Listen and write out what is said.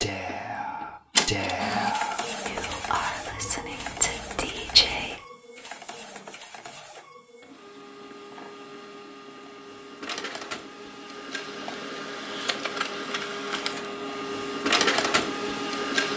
You are listening to DJ.